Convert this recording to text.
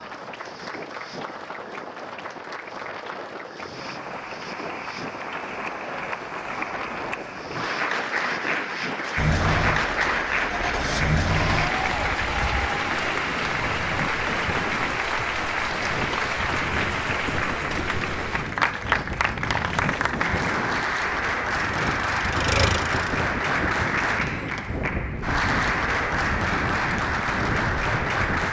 (no speech)